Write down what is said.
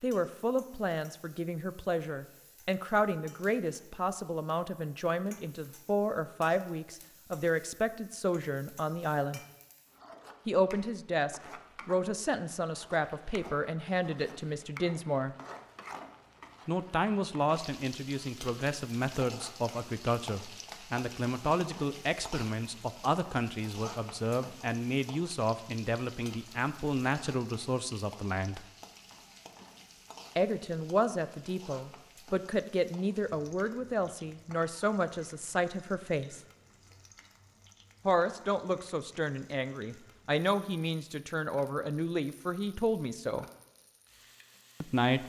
They were full of plans for giving her pleasure and crowding the greatest possible amount of enjoyment into the 4 or 5 weeks of their expected sojourn on the island. He opened his desk, wrote a sentence on a scrap of paper, and handed it to Mr. Dinsmore. No time was lost in introducing progressive methods of agriculture, and the climatological experiments of other countries were observed and made use of in developing the ample natural resources of the land. Egerton was at the depot, but could get neither a word with Elsie nor so much as a sight of her face. Horace, don't look so stern and angry. I know he means to turn over a new leaf, for he told me so. At night,